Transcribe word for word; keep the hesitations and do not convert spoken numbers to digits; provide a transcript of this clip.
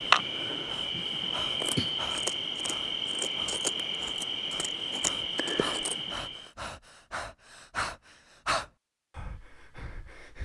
(no speech)